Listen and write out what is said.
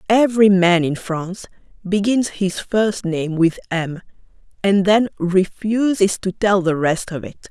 Every man in France begins his first name with M, and then refuses to tell the rest of it.